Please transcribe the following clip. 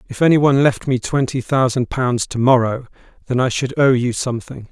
If anyone left me £20,000 tomorrow, then I should owe you something.